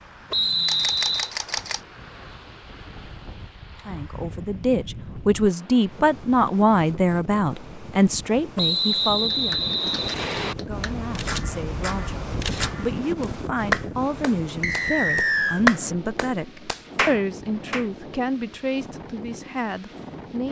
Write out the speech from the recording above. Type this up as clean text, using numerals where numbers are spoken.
plank over the ditch, which was deep but not wide thereabout, and straightway he followed the other, going last save Roger. But you will find all Venusians very unsympathetic. Others, in truth, can be traced to this head, namely